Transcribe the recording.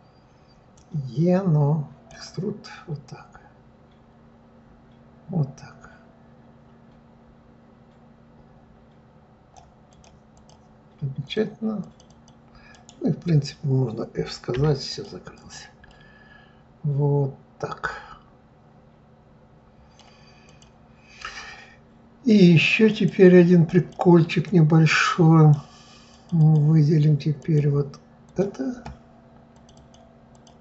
Е, но экструд вот так. Вот так. Замечательно. Ну и в принципе можно F сказать, все закрылось. Вот так. И еще теперь один прикольчик небольшой. Выделим теперь вот это.